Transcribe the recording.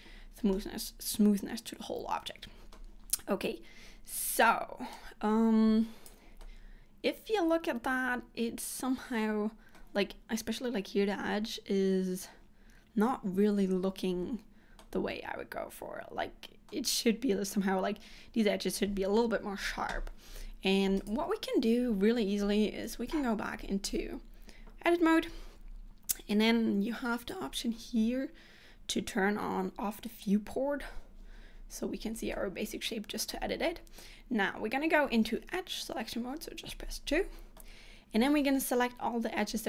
smoothness to the whole object. Okay, so if you look at that, it's somehow like, especially like here, the edge is not really looking the way I would go for. Like it should be somehow like these edges should be a little bit more sharp. And what we can do really easily is we can go back into edit mode, and then you have the option here to turn off the viewport so we can see our basic shape just to edit it. Now we're gonna go into edge selection mode, so just press 2, and then we're gonna select all the edges that